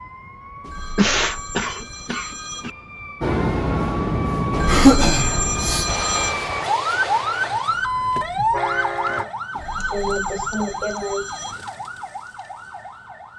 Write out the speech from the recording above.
(no speech)